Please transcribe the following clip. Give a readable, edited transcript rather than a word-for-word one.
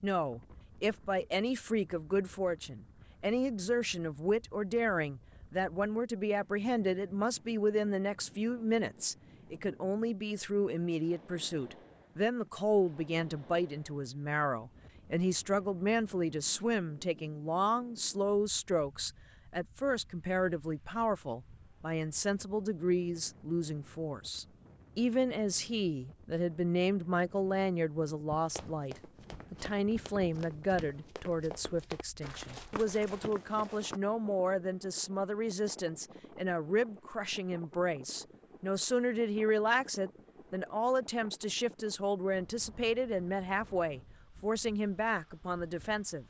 No, if by any freak of good fortune, any exertion of wit or daring, that one were to be apprehended, it must be within the next few minutes. It could only be through immediate pursuit. Then the cold began to bite into his marrow, and he struggled manfully to swim, taking long, slow strokes, at first comparatively powerful, by insensible degrees losing force. Even as he that had been named Michael Lanyard was a lost light, a tiny flame that guttered toward its swift extinction. He was able to accomplish no more than to smother resistance in a rib-crushing embrace. No sooner did he relax it than all attempts to shift his hold were anticipated and met halfway, forcing him back upon the defensive.